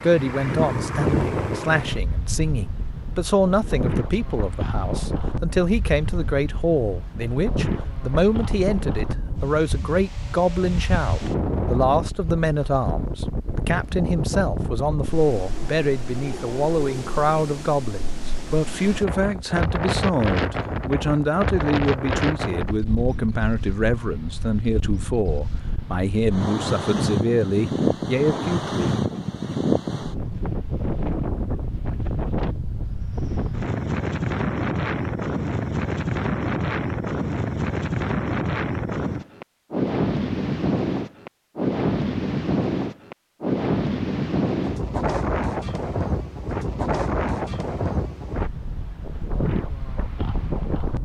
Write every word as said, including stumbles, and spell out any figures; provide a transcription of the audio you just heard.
Gertie went on stamping, slashing, and singing, but saw nothing of the people of the house until he came to the great hall, in which, the moment he entered it, arose a great goblin shout, the last of the men-at-arms. The captain himself was on the floor, buried beneath a wallowing crowd of goblins. But future facts had to be solved, which undoubtedly would be treated with more comparative reverence than heretofore by him who suffered severely, yea acutely.